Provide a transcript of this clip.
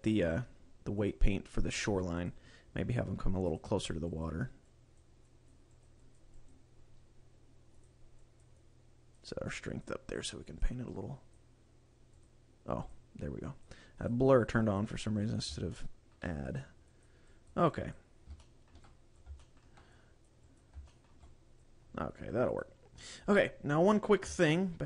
the weight paint for the shoreline. Maybe have them come a little closer to the water. Set our strength up there so we can paint it a little. Oh, there we go. Blur turned on for some reason instead of add. Okay. Okay, that'll work. Okay, now one quick thing.